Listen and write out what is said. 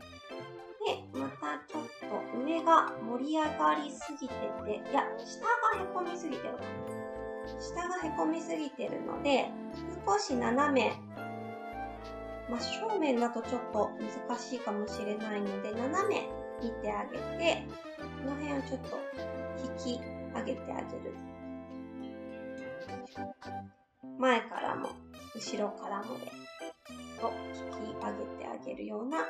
で、またちょっと上が盛り上がりすぎてて、いや、下がへこみすぎてるか。下がへこみすぎてるので、少し斜め、正面だとちょっと難しいかもしれないので、斜め見てあげて、この辺をちょっと引き上げてあげる。前からも後ろからもで引き上げてあげるような